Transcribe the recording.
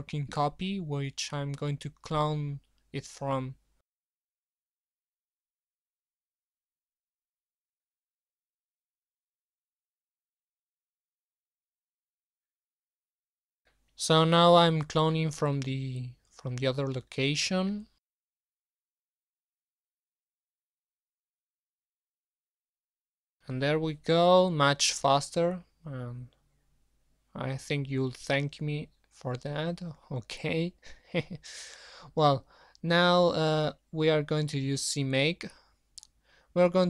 working copy, which I'm going to clone it from. So now I'm cloning from the other location. And there we go, much faster. I think you'll thank me for that. Okay. Well, now we are going to use CMake. We're going